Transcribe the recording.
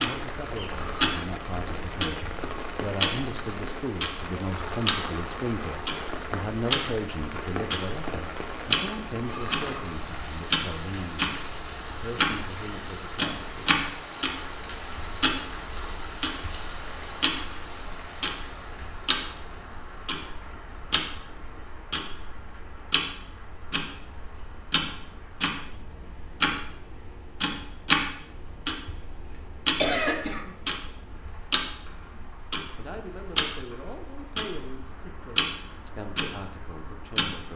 in that part of the country, where I understood the schools to be most plentifully sprinkled, and had no occasion to deliver a letter, until I came to a certain town which held the name. The person to whom it was addressed I remember that they were all very pale and sickly, scanty articles of chamber